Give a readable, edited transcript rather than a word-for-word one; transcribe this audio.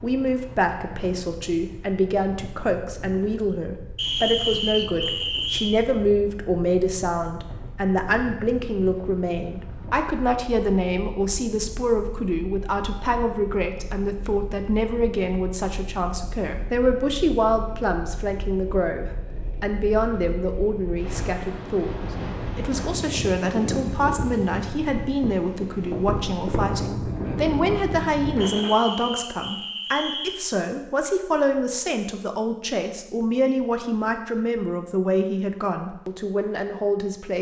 We moved back a pace or two and began to coax and wheedle her, but it was no good. She never moved or made a sound, and the unblinking look remained. I could not hear the name or see the spoor of kudu without a pang of regret and the thought that never again would such a chance occur. There were bushy wild plums flanking the grove, and beyond them the ordinary scattered thorns. It was also sure that until past midnight he had been there with the kudu watching or fighting. Then when had the hyenas and wild dogs come? And if so, was he following the scent of the old chase, or merely what he might remember of the way he had gone, to win and hold his place